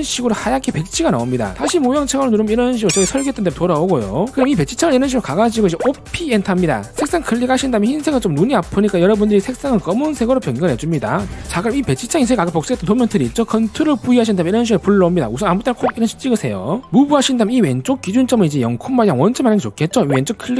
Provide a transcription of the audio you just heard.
식으로 하얗게 배지가 나옵니다. 다시 모양 창을 누르면 이런 식으로 저희 설계했던 대로 돌아오고요. 그럼 이 배지창을 이런 식으로 가가지고 이제 OP 엔터입니다. 색상 클릭하신 다음에 흰색은 좀 눈이 아프니까 여러분들이 색상을 검은색으로 변경해줍니다. 자, 그럼 이 배지창이 제가 아까 복사했던 도면 틀이 있죠? 컨트롤 V 하신 다음에 이런 식으로 불러옵니다. 우선 아무 때나 콕 이런 식으로 찍으세요. 무브 하신 다음에 이 왼쪽 기준점은 이제 0,0 원점 하는 게 좋겠죠? 왼쪽 클릭